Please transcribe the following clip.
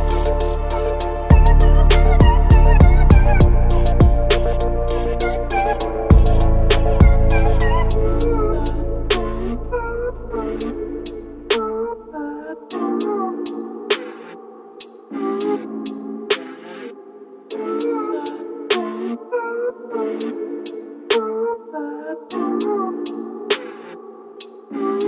(no speech)